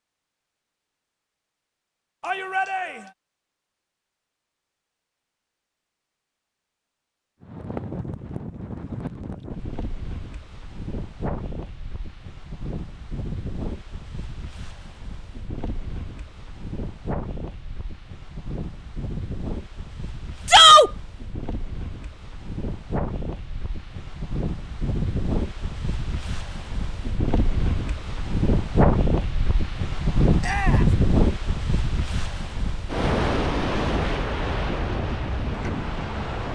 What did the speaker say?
Are you ready?